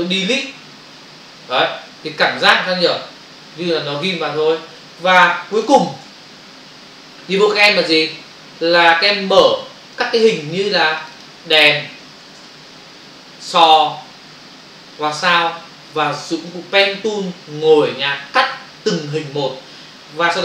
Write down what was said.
delete. Đấy, thì cảm giác ra nhở như là nó ghim vào thôi. Và cuối cùng thì bộ các em là gì? Là các em mở các cái hình như là đèn, sò, hoa sao và dụng cụ pen tool ngồi ở nhà cắt từng hình một. Và sau